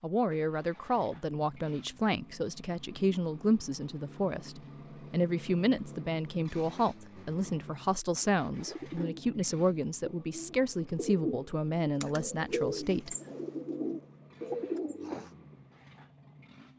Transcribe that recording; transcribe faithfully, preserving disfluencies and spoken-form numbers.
A warrior rather crawled than walked on each flank so as to catch occasional glimpses into the forest, and every few minutes the band came to a halt and listened for hostile sounds with an acuteness of organs that would be scarcely conceivable to a man in a less natural state.